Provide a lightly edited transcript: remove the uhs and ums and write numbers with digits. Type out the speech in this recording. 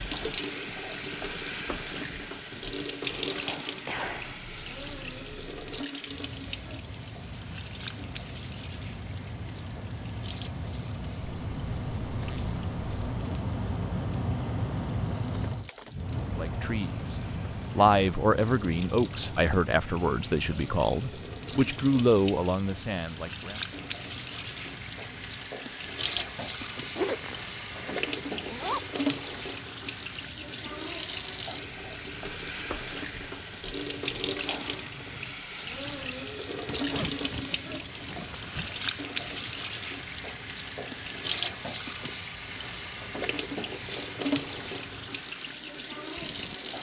Trees, live or evergreen oaks, I heard afterwards they should be called, which grew low along the sand like grass.